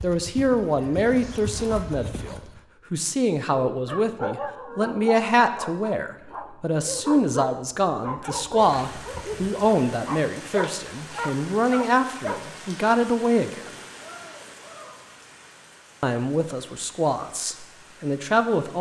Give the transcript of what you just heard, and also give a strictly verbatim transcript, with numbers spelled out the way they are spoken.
There was here one Mary Thurston of Medfield, who, seeing how it was with me, lent me a hat to wear. But as soon as I was gone, the squaw, who owned that Mary Thurston, came running after me and got it away again. Time with us were squaws, and they travel with all